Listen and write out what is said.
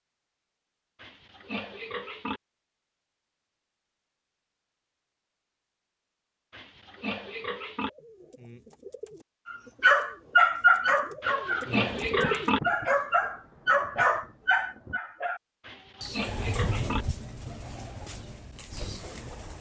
Mm.